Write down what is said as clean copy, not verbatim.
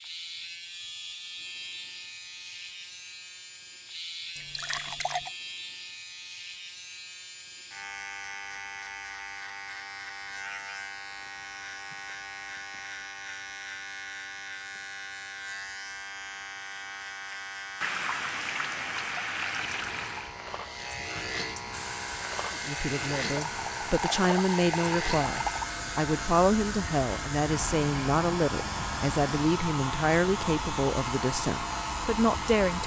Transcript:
repeated Milburgh. But the Chinaman made no reply. "I would follow him to hell, and that is saying not a little, as I believe him entirely capable of the descent." "But not daring